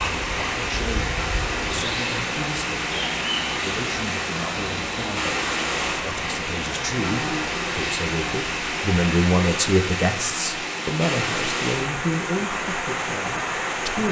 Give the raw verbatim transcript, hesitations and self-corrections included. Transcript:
Actually, several have predecessors. The original of the novel and Flambeau. What I suppose is true, thought Sir Wilfrid, remembering one or two of the guests. The manor house dwelling whom all could prefer.